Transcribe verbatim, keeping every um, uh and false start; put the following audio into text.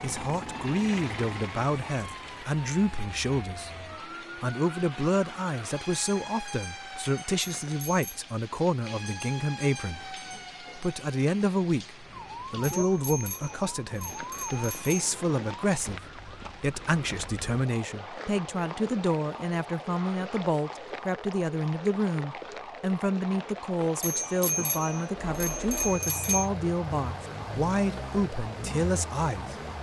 His heart grieved over the bowed head and drooping shoulders, and over the blurred eyes that were so often surreptitiously wiped on the corner of the gingham apron. But at the end of a week, the little old woman accosted him with a face full of aggressive, yet anxious determination. Peg trotted to the door, and after fumbling out the bolt, crept to the other end of the room, and from beneath the coals which filled the bottom of the cupboard drew forth a small deal box. Wide open, tearless eyes